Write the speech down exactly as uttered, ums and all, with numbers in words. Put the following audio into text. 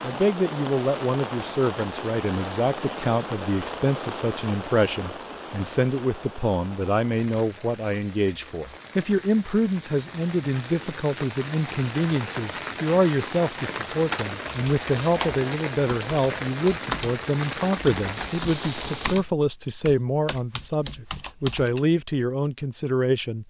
I beg that you will let one of your servants write an exact account of the expense of such an impression, and send it with the poem, that I may know what I engage for. If your imprudence has ended in difficulties and inconveniences, you are yourself to support them, and with the help of a little better health you would support them and conquer them. It would be superfluous to say more on the subject, which I leave to your own consideration,